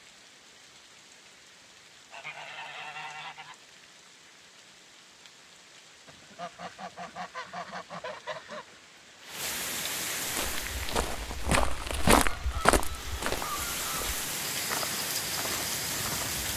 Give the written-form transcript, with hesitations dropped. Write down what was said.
(no speech)